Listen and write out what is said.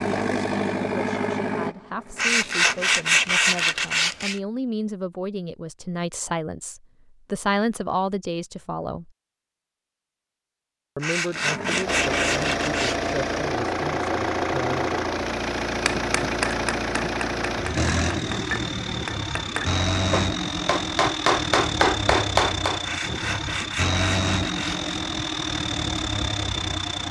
which she had half-seriously spoken must never come, and the only means of avoiding it was tonight's silence, the silence of all the days to follow. Remembered afterwards